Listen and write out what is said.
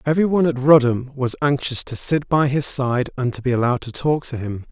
Everyone at Rudham was anxious to sit by his side and to be allowed to talk to him.